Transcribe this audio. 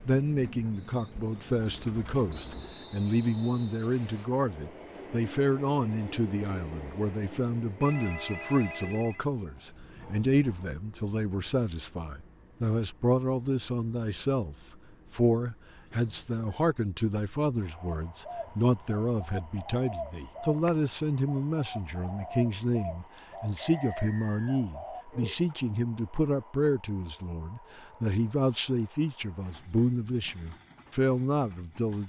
Then, making the cock-boat fast to the coast, and leaving one therein to guard it, they fared on into the island, where they found abundance of fruits of all colours, and ate of them till they were satisfied. Thou hast brought all this on thyself, for, hadst thou hearkened to thy father's words, naught thereof had betided thee. So let us send him a messenger in the King's name, and seek of him our need, beseeching him to put up prayer to his Lord, that he vouchsafe each of us boon of issue. Fail not of diligence